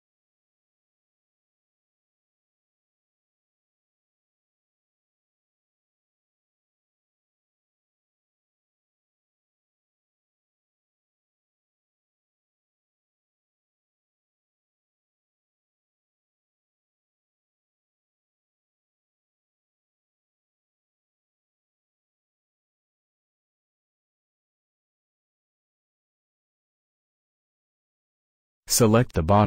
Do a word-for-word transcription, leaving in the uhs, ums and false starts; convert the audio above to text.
Select the bottom